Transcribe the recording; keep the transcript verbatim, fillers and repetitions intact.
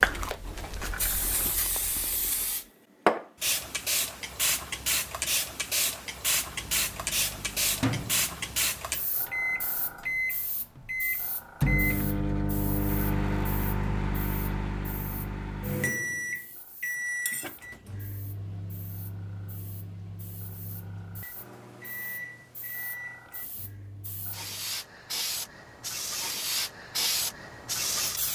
(no speech)